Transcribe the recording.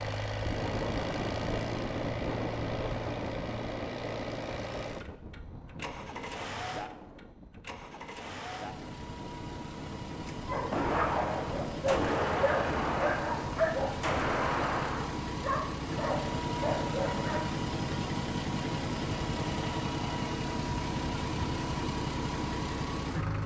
(no speech)